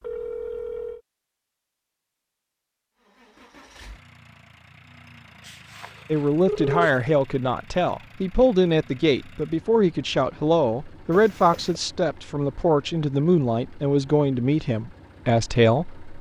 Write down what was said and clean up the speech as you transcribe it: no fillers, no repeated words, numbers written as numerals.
They were lifted higher, Hale could not tell. He pulled in at the gate, but before he could shout hello, the Red Fox had stepped from the porch into the moonlight and was going to meet him. Asked Hale,